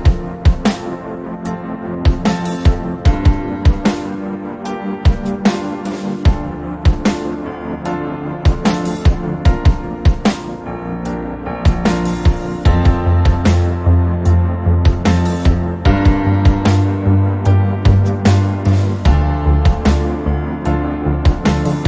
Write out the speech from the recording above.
(no speech)